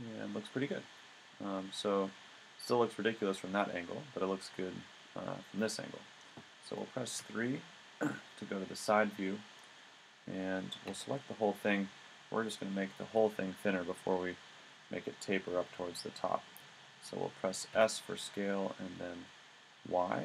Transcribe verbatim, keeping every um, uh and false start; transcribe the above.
and it looks pretty good. Um, so still looks ridiculous from that angle, but it looks good uh, from this angle. So we'll press three to go to the side view, and we'll select the whole thing. We're just going to make the whole thing thinner before we make it taper up towards the top. So we'll press S for scale and then Y.